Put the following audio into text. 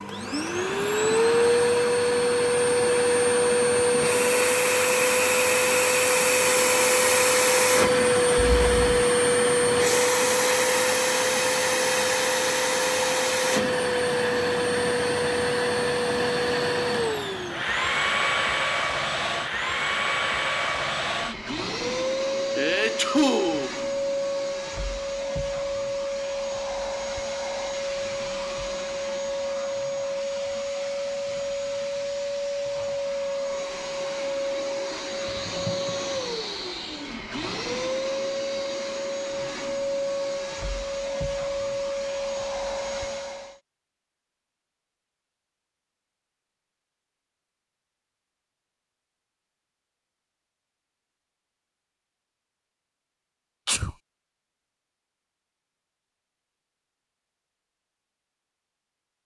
(no speech)